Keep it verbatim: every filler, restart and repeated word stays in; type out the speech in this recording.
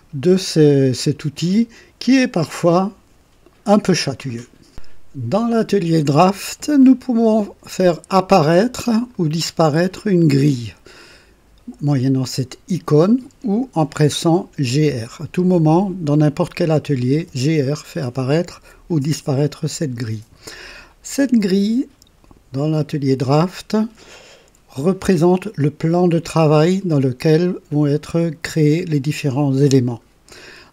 de ces, cet outil qui est parfois un peu chatouilleux. Dans l'atelier Draft, nous pouvons faire apparaître ou disparaître une grille, moyennant cette icône ou en pressant G R. À tout moment, dans n'importe quel atelier, G R fait apparaître ou disparaître cette grille. Cette grille, dans l'atelier Draft, représente le plan de travail dans lequel vont être créés les différents éléments.